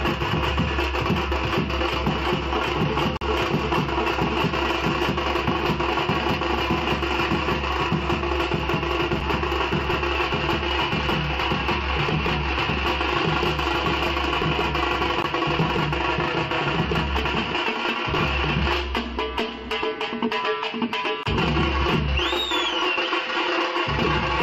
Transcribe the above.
(no speech)